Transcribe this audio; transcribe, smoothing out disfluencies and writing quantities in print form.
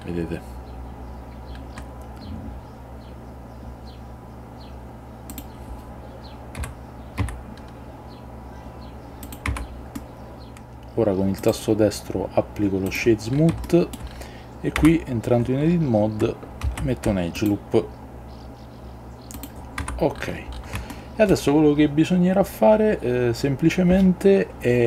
Vedete? Ora con il tasto destro applico lo Shade Smooth e qui entrando in Edit Mode metto un Edge Loop. Ok, e adesso quello che bisognerà fare semplicemente è